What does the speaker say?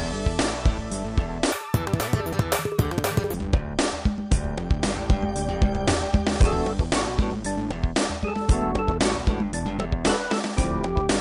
(no speech)